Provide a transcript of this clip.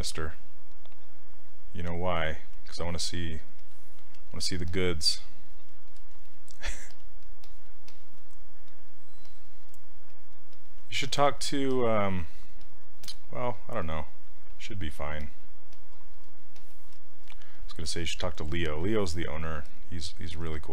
Mister. You know why? Because I want to see the goods. You should talk to well, I don't know. Should be fine. I was gonna say you should talk to Leo. Leo's the owner. He's really cool.